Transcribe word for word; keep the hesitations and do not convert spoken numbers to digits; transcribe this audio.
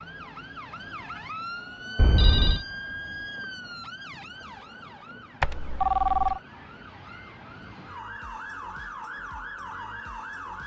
(no speech)